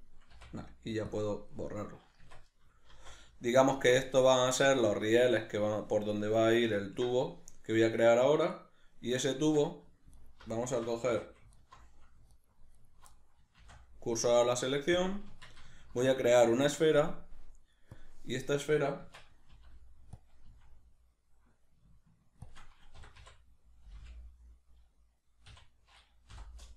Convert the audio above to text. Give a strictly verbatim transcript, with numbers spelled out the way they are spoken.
Y ya puedo borrarlo. Digamos que estos van a ser los rieles que van por donde va a ir el tubo que voy a crear ahora. Y ese tubo vamos a coger cursor a la selección. Voy a crear una esfera. Y esta esfera